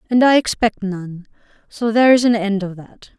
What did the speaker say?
and I expect none, so there is an end of that.